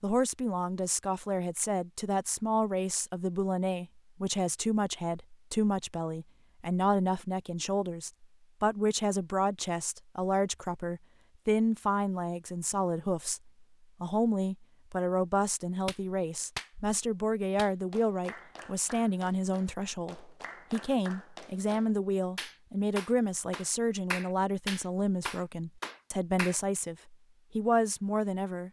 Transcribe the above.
The horse belonged, as Scaufflaire had said, to that small race of the Boulonnais, which has too much head, too much belly, and not enough neck and shoulders, but which has a broad chest, a large crupper, thin, fine legs, and solid hoofs. A homely, but a robust and healthy race. Master Bourgaillard, the wheelwright, was standing on his own threshold. He came, examined the wheel, and made a grimace like a surgeon when the latter thinks a limb is broken. It had been decisive. He was, more than ever,